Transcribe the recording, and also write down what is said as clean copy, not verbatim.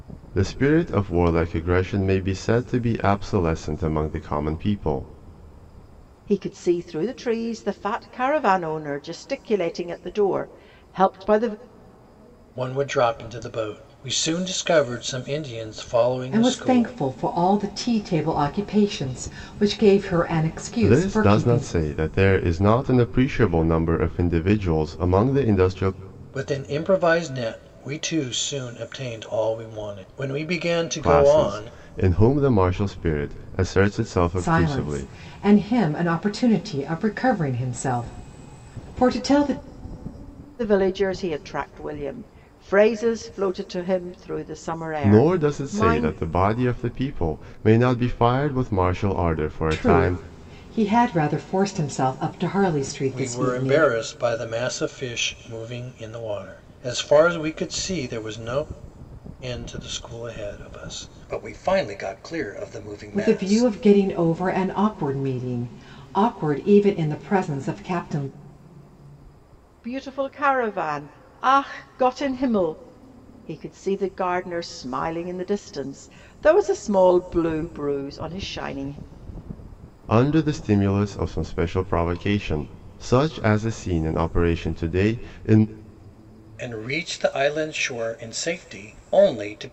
The spirit of warlike aggression may be said to be obsolescent among the common people. He could see through the trees the fat caravan owner gesticulating at the door, helped by the... One would drop into the boat. We soon discovered some Indians following the school. And was thankful for all the tea-table occupations, which gave her an excuse for keeping... This does not say that there is not an appreciable number of individuals among the industrial... With an improvised net, we too soon obtained all we wanted. When we began to go on... in whom the martial spirit asserts itself obtrusively. And him an opportunity of recovering himself. For to tell the villagers he had tracked William. Phrases floated to him through the summer air. Nor does it say that the body of the people may not be fired with martial ardor for a time. He had rather forced himself up to Harley Street this evening. We were embarrassed by the mass of fish moving in the water. As far as we could see, there was no end to the school ahead of us. But we finally got clear of the moving mass. With a view of getting over an awkward meeting. Awkward even in the presence of Captain... Beautiful caravan. Ach, Gott in Himmel! He could see the gardener smiling in the distance. There was a small blue bruise on his shining... Under the stimulus of some special provocation, such as is seen in operation today in... And reached the island shore in safety, only to...